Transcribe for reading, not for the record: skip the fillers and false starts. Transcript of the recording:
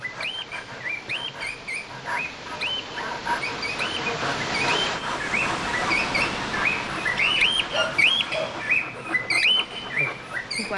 (no speech)